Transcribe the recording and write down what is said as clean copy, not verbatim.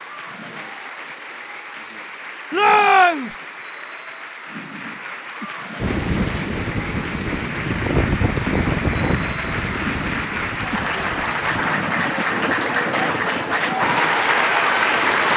No!